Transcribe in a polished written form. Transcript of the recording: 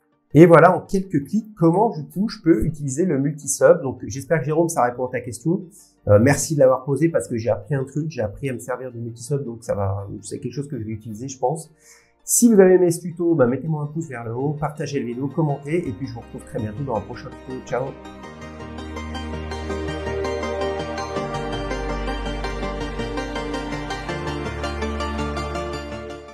Et voilà, en quelques clics, comment du coup je peux utiliser le multi-sub. Donc j'espère que Jérôme, ça répond à ta question. Merci de l'avoir posé parce que j'ai appris un truc, j'ai appris à me servir de multi-sub, donc c'est quelque chose que je vais utiliser, je pense. Si vous avez aimé ce tuto, mettez-moi un pouce vers le haut, partagez la vidéo, commentez, et puis je vous retrouve très bientôt dans un prochain tuto. Ciao!